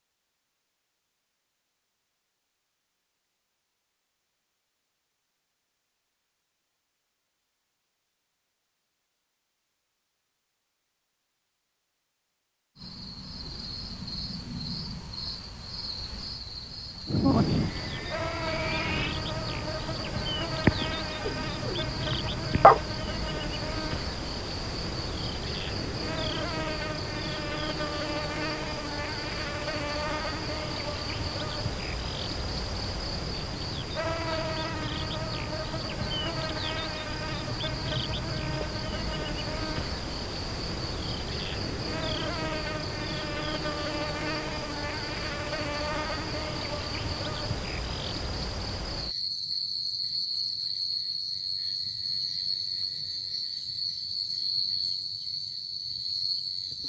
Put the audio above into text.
(no speech)